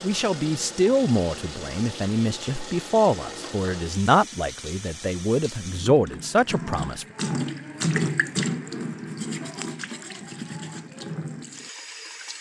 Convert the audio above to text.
we shall be still more to blame if any mischief befall us, for it is not likely that they would have extorted such a promise.